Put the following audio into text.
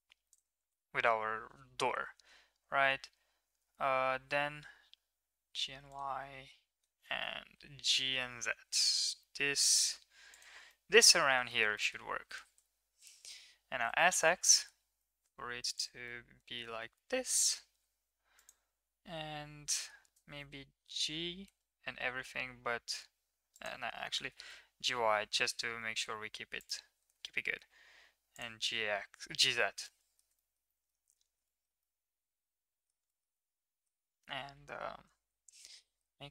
door, right? Then G and Y and G and Z. This around here should work. And now SX, for it to be like this, and maybe G and everything, but no, actually GY, just to make sure we keep it good, and GZ. And make